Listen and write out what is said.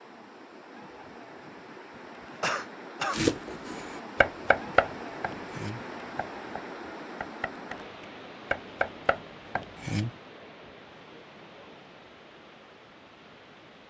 (no speech)